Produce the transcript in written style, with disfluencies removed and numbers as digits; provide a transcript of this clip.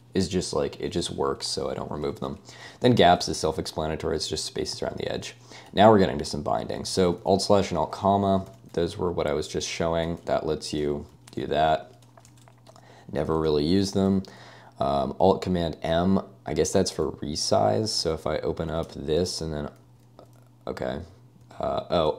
is just like, it just works, so I don't remove them. Then gaps is self-explanatory, it's just spaces around the edge. Now we're getting to some bindings. So alt slash and alt comma, those were what I was just showing. That lets you do that. Never really use them. Alt command M, I guess that's for resize. So if I open up this and then, okay. Oh,